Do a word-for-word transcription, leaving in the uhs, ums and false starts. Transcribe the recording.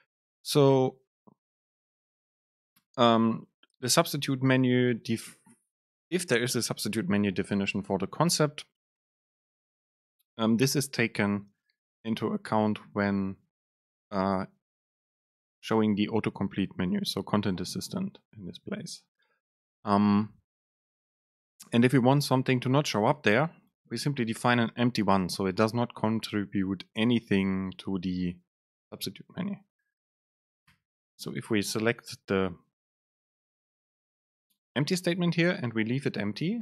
So um, the substitute menu, def if there is a substitute menu definition for the concept, um, this is taken into account when uh, showing the autocomplete menu, so content assistant in this place. Um, and if we want something to not show up there, we simply define an empty one, so it does not contribute anything to the substitute menu. So if we select the empty statement here and we leave it empty,